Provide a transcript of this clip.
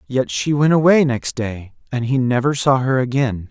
Yet she went away next day, and he never saw her again.